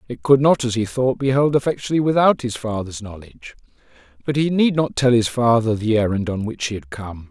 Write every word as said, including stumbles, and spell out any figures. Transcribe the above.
It could not, as he thought, be held effectually without his father's knowledge. But he need not tell his father the errand on which he had come.